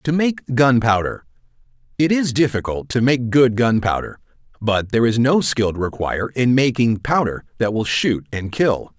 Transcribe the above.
To make gunpowder. It is difficult to make good gunpowder, but there is no skill required in making powder that will shoot and kill.